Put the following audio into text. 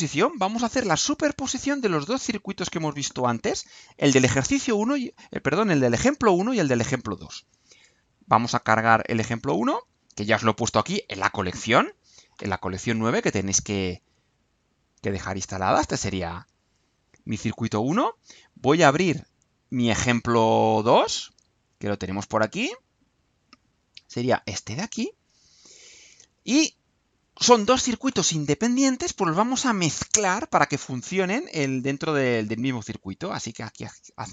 vamos a hacer la superposición de los dos circuitos que hemos visto antes, el del ejercicio 1 el del ejemplo 1 y el del ejemplo 2. Vamos a cargar el ejemplo 1, que ya os lo he puesto aquí en la colección 9 que tenéis que dejar instalada. Este sería mi circuito 1. Voy a abrir mi ejemplo 2, que lo tenemos por aquí. Sería este de aquí. Y son dos circuitos independientes, pues los vamos a mezclar para que funcionen dentro del mismo circuito. Así que aquí